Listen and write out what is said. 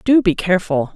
Do be careful.